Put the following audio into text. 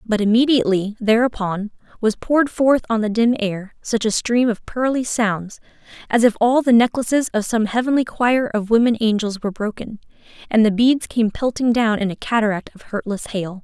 But immediately thereupon was poured forth on the dim air such a stream of pearly sounds, as if all the necklaces of some heavenly choir of women angels were broken, and the beads came pelting down in a cataract of hurtless hail.